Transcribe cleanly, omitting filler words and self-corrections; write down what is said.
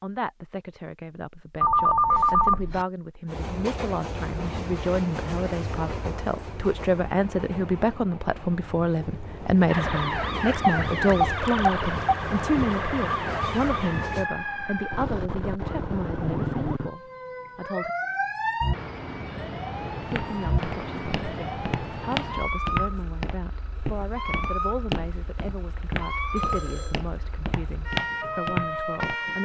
On that, the secretary gave it up as a bad job, and simply bargained with him that if he missed the last train, he should rejoin him at Halliday's private hotel, to which Trevor answered that he would be back on the platform before 11, and made his way. Next moment, the door was flung open, and 2 men appeared, one of whom was Trevor, and the other was a young chap whom I had never seen before. I told him hardest job was to learn my way about, for I reckon that of all the mazes that ever were contrived, this city is the most confusing. So 1 and 12.